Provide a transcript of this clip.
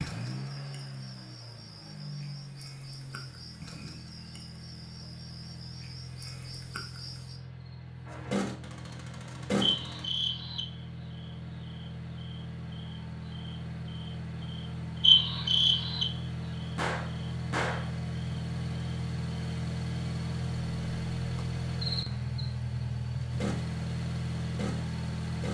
(no speech)